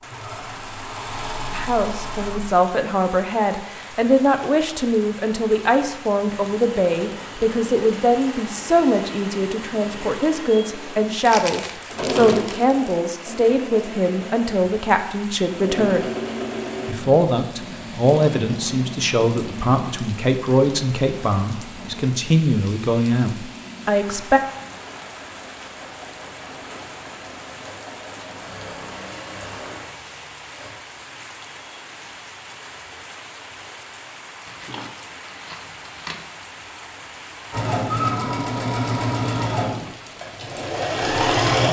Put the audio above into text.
House for himself at Harbour Head, and did not wish to move until the ice formed over the bay, because it would then be so much easier to transport his goods and chattels, so the Campbells stayed with him until the captain should return. Before that, all evidence seems to show that the part between Cape Royds and Cape Barne is continually going out. I expect